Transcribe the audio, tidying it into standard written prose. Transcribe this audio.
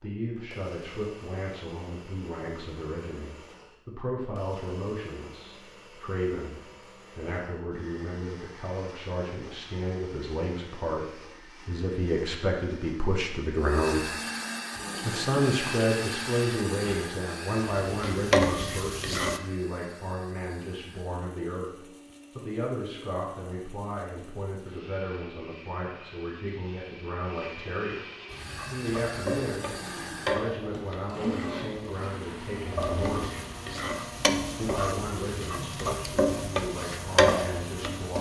The youth shot a swift glance along the blue ranks of the regiment. The profiles were motionless, craven, and afterward he remembered the colored sergeant was standing with his legs apart, as if he expected to be pushed to the ground. The sun spread disclosing rays, and one by one regiments burst into view like armed men just born of the earth. But the others scoffed in reply and pointed to the veterans on the flanks who were digging at the ground like terriers. In the afternoon, the regiment went out over the same ground that had taken the horse. One by one regiments burst into view like armed men just born